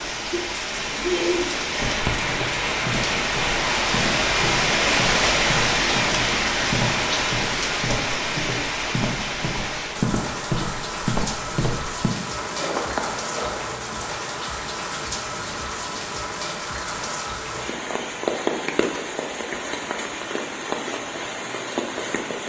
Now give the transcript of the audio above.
(no speech)